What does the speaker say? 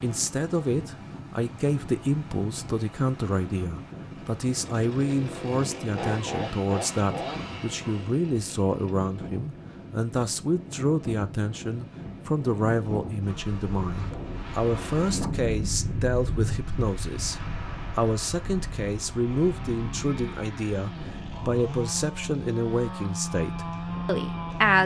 Instead of it, I gave the impulse to the counter idea. That is, I reinforced the attention towards that which he really saw around him, and thus withdrew the attention from the rival image in the mind. Our first case dealt with hypnosis. Our second case removed the intruding idea by a perception in a waking state. As